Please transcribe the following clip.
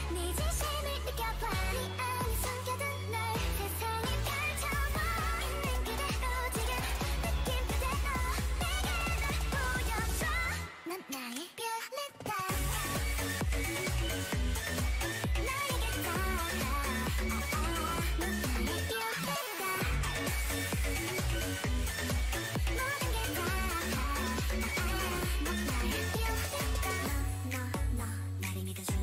네 진심을 느껴봐. 네 안에 숨겨둔 널 세상에 펼쳐봐. 있는 그대로 지금 느낌 그대로 내게 날 보여줘. 넌 나의 뷰리다. 너에게 따라 넌 나의 뷰리다. 모든 게 다 넌 나의 뷰리다. 너 나를 믿어줘.